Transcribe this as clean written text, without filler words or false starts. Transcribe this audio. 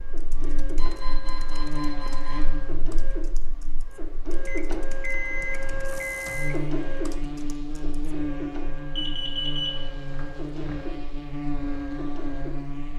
(no speech)